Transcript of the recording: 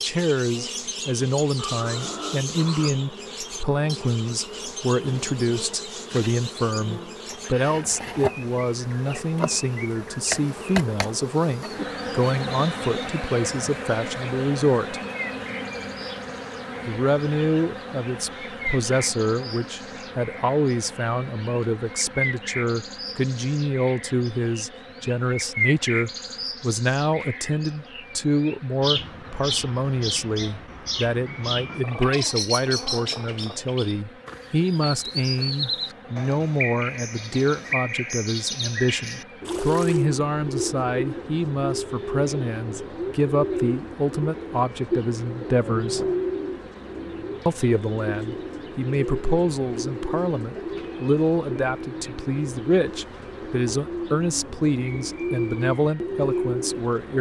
Chairs, as in olden times, and Indian palanquins were introduced for the infirm, but else it was nothing singular to see females of rank going on foot to places of fashionable resort. The revenue of its possessor, which had always found a mode of expenditure congenial to his generous nature, was now attended to more parsimoniously, that it might embrace a wider portion of utility. He must aim no more at the dear object of his ambition. Throwing his arms aside, he must, for present ends, give up the ultimate object of his endeavors. Wealthy of the land, he made proposals in Parliament, little adapted to please the rich, but his earnest pleadings and benevolent eloquence were